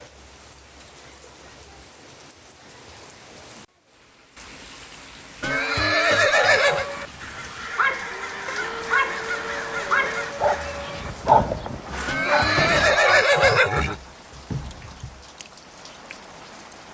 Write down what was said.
(no speech)